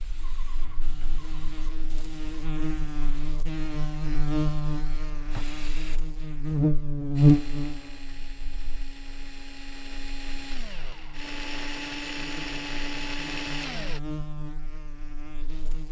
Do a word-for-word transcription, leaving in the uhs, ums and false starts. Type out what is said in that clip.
(no speech)